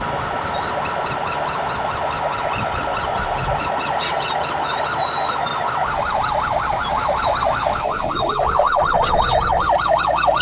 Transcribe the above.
(no speech)